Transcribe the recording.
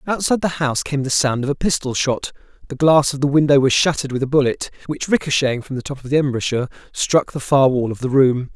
Outside the house came the sound of a pistol shot. The glass of the window was shattered with a bullet, which, ricocheting from the top of the embrasure, struck the far wall of the room.